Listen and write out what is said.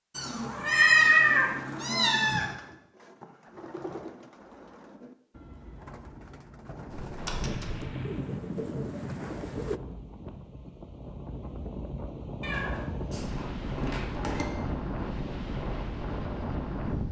(no speech)